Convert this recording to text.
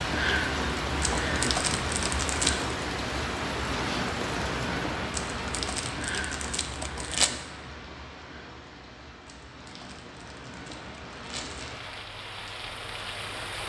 (no speech)